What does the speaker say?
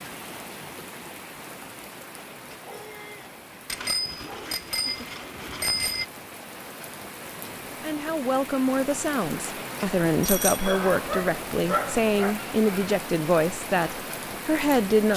And how welcome were the sounds? Catherine took up her work directly, saying, in a dejected voice, that her head did not